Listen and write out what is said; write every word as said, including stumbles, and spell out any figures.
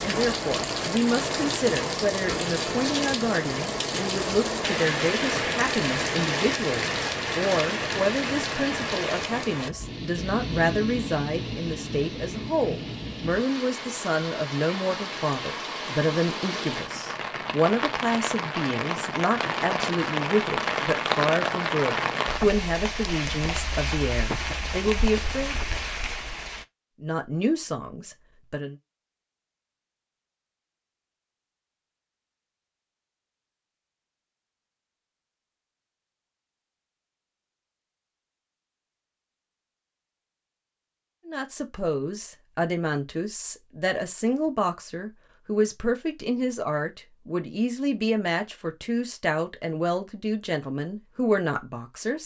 Therefore, we must consider whether in appointing our guardians we would look to their greatest happiness individually, or whether this principle of happiness does not rather reside in the state as a whole. Merlin was the son of no mortal father, but of an incubus, one of a class of beings not absolutely wicked, but far from good, who inhabit the regions of the air. They will be afraid, not new songs, but a not suppose, Adeimantus, that a single boxer who is perfect in his art would easily be a match for two stout and well-to-do gentlemen who were not boxers.